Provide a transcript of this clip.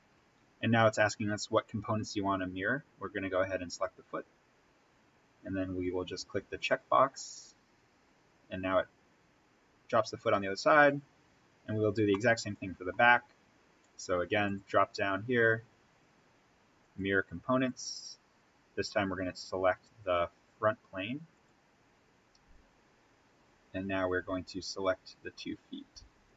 And now it's asking us what components you want to mirror. We're going to go ahead and select the foot. And then we will just click the checkbox. And now it drops the foot on the other side. And we'll do the exact same thing for the back. So again, drop down here, mirror components. This time we're going to select the front plane. And now we're going to select the 2 feet.